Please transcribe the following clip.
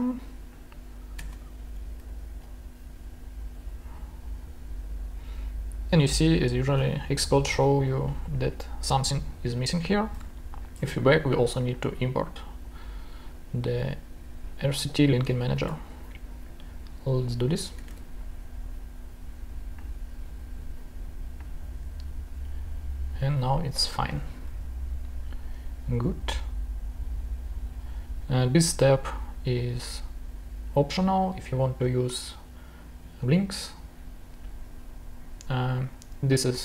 And you see, as usually, Xcode show you that something is missing here. If you back, we also need to import the RCT linking manager. Let's do this. And now it's fine. Good. This step is optional if you want to use links. This is